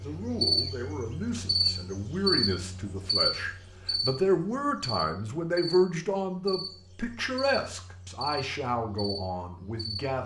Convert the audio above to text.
As a rule, they were a nuisance and a weariness to the flesh, but there were times when they verged on the picturesque. I shall go on with gathering